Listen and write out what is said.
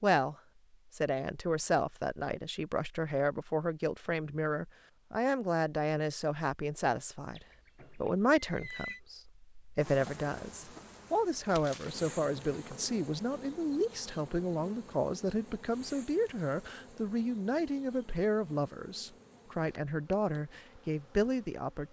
"Well," said Anne to herself that night as she brushed her hair before her gilt-framed mirror, "I am glad Diana is so happy and satisfied. But when my turn comes, if it ever does." All this, however, so far as Billy could see, was not in the least helping along the cause that had become so dear to her, the reuniting of a pair of lovers. And her daughter gave Billy the opportunity.